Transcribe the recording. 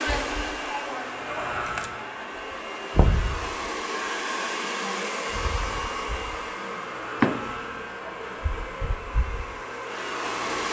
(no speech)